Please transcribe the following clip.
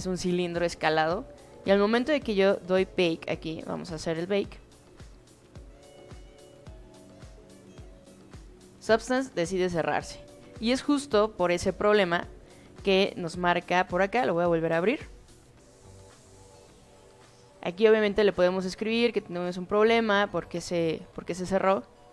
Es un cilindro escalado. Y al momento de que yo doy bake aquí, vamos a hacer el bake. Substance decide cerrarse. Y es justo por ese problema que nos marca por acá. Lo voy a volver a abrir. Aquí obviamente le podemos escribir que tenemos un problema, por qué se cerró.